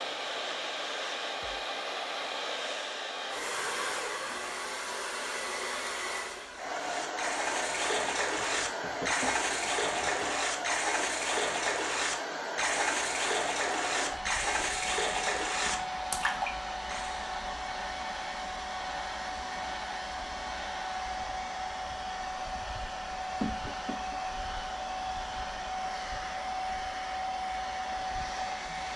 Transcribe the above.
(no speech)